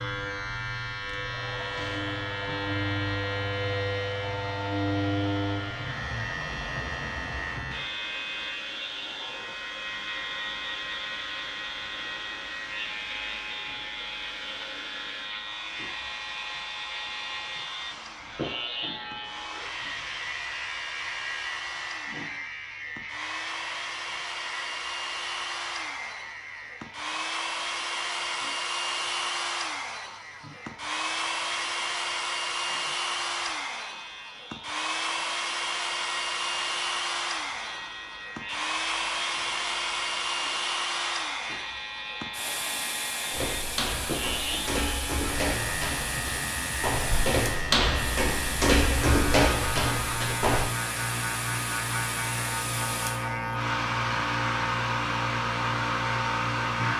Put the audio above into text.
(no speech)